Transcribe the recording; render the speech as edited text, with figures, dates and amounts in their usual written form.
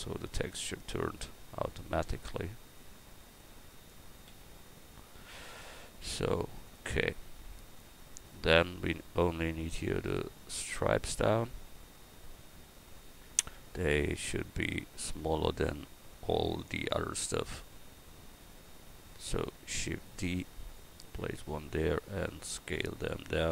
so the texture turned automatically. So okay, then we only need here the stripes down. They should be smaller than all the other stuff. So Shift D, place one there and scale them down.